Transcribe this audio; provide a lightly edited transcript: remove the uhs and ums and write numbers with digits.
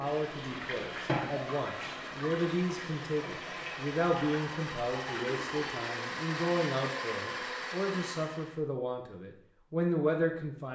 power to do both at once, where the bees can take it, without being compelled to waste their time in going out for it, or to suffer for the want of it, when the weather confines them to the hive.